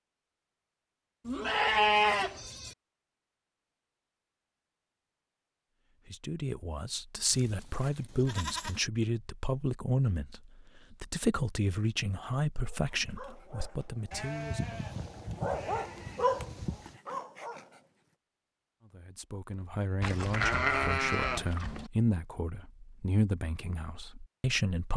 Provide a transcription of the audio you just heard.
His duty it was to see that private buildings contributed to public ornament. The difficulty of reaching high perfection with but the materials. Father had spoken of hiring a lodging for a short term in that quarter, near the banking house. In